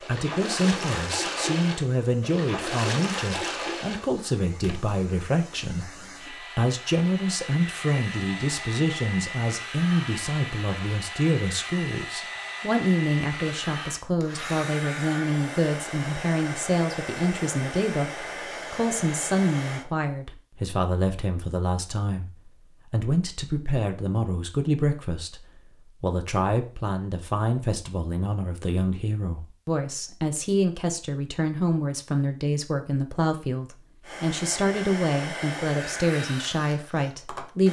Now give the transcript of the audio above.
Atticus and Horace seem to have enjoyed from nature and cultivated by reflection as generous and friendly dispositions as any disciple of the austerer schools. One evening after the shop was closed, while they were examining the goods and comparing the sales with the entries in the daybook, Coulson suddenly inquired. His father left him for the last time, and went to prepare the morrow's goodly breakfast, while the tribe planned a fine festival in honour of the young hero. Voice, as he and Kester returned homewards from their day's work in the plough field, and she started away and fled upstairs in shy fright, leaving